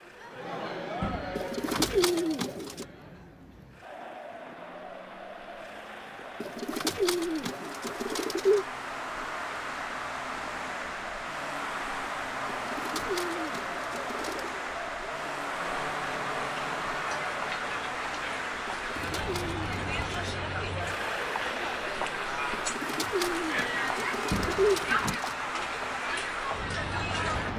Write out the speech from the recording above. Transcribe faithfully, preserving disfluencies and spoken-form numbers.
(no speech)